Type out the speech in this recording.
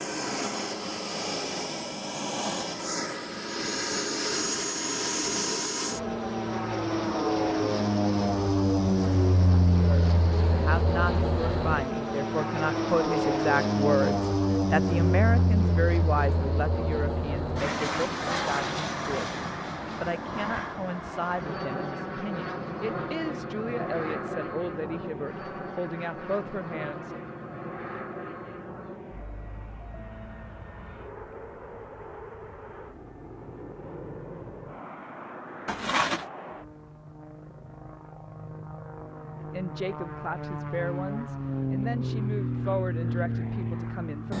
Therefore cannot quote his exact words, that the Americans very wisely let the Europeans make the rich and godly good. But I cannot coincide with him in his opinion. It is Julia Elliott, said old Lady Hibbert, holding out both her hands. And Jacob clapped his bare ones, and then she moved forward and directed people to come in from